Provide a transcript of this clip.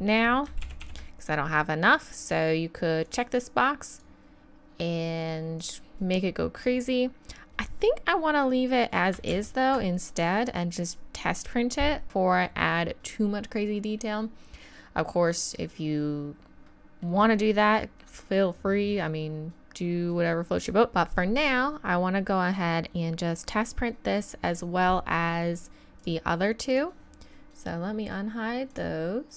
now because I don't have enough. So you could check this box and make it go crazy. I think I want to leave it as is though instead and just test print it before I add too much crazy detail. Of course, if you want to do that, feel free. I mean, do whatever floats your boat. But for now, I want to go ahead and just test print this as well as the other two. So let me unhide those.